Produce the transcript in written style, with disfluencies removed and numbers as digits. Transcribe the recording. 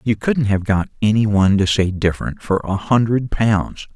You couldn't have got anyone to say different for 100 pounds.